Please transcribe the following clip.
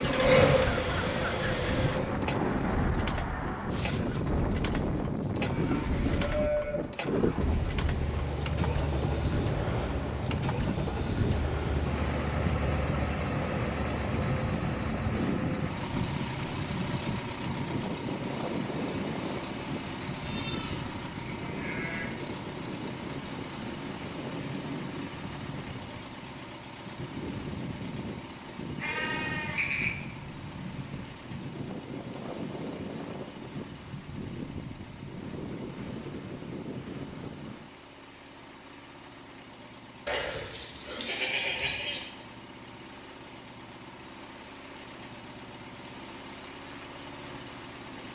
(no speech)